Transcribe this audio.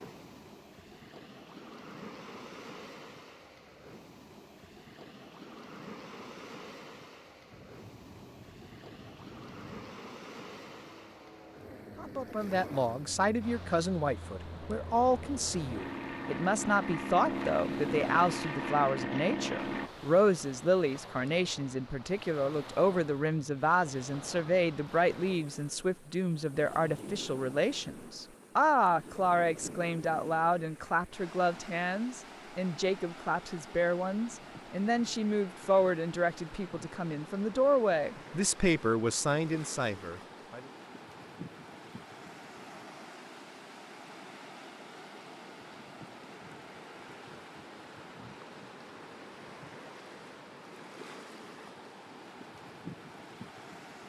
Hop up on that log side of your cousin Whitefoot, where all can see you. It must not be thought, though, that they ousted the flowers of nature. Roses, lilies, carnations in particular looked over the rims of vases and surveyed the bright leaves and swift dooms of their artificial relations. "Ah!" Clara exclaimed out loud and clapped her gloved hands, and Jacob clapped his bare ones, and then she moved forward and directed people to come in from the doorway. This paper was signed in cipher.